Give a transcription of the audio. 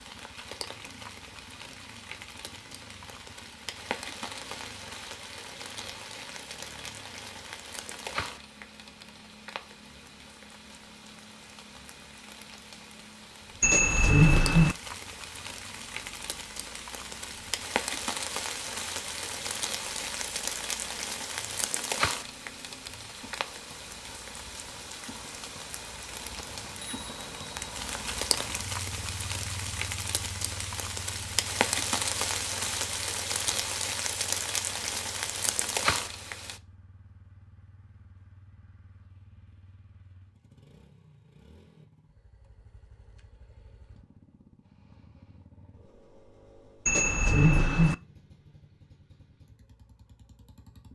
(no speech)